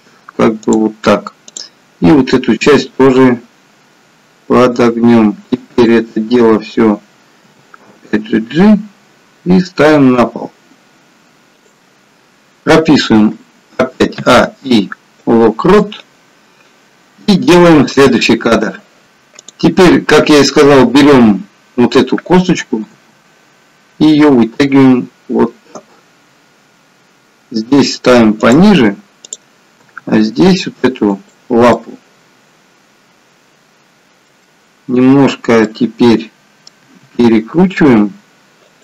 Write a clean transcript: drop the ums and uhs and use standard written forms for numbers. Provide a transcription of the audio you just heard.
как бы вот так. И вот эту часть тоже подогнем. Теперь это дело все GG и ставим на пол. Прописываем опять А и локрот и делаем следующий кадр. Теперь, как я и сказал, берем вот эту косточку и ее вытягиваем вот так. Здесь ставим пониже, а здесь вот эту лапу немножко теперь перекручиваем